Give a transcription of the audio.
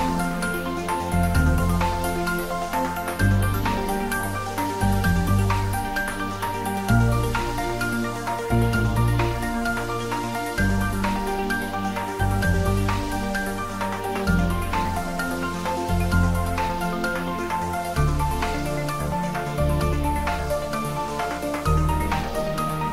(no speech)